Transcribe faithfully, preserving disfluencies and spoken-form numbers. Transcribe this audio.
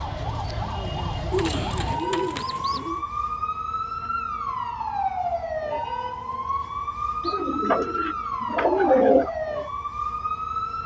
(no speech)